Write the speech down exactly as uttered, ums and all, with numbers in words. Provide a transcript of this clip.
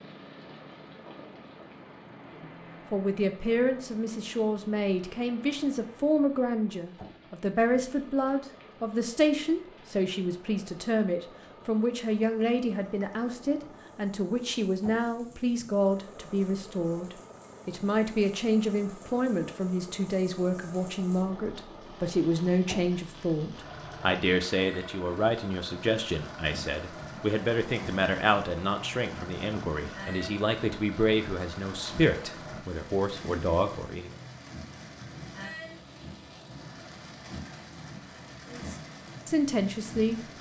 For with the appearance of Missus Shaw's maid came visions of former grandeur, of the Beresford blood, of the station, so she was pleased to term it, from which her young lady had been ousted, and to which she was now, please God, to be restored. It might be a change of employment from his two days' work of watching Margaret, but it was no change of thought. I dare say that you are right in your suggestion, I said. We had better think the matter out and not shrink from the inquiry. And is he likely to be brave who has no spirit, whether horse or dog or any? Sententiously,